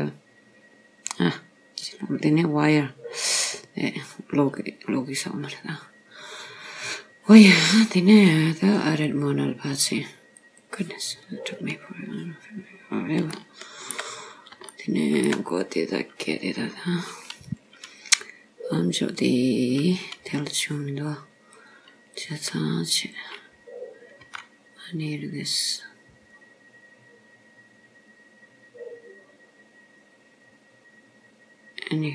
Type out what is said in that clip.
tiene wire logisa omaleda wire tiene the red monal patsi goodness it took me forever tiene goti da kerida amjodi telchumdo chachachi I need this